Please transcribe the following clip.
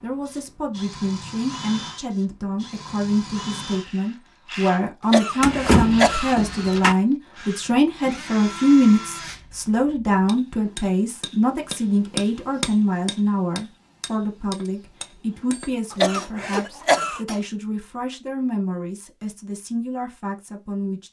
There was a spot between Tring and Cheddington, according to his statement, where, on account of some repairs to the line, the train had for a few minutes slowed down to a pace not exceeding 8 or 10 miles an hour. For the public, it would be as well, perhaps, that I should refresh their memories as to the singular facts upon which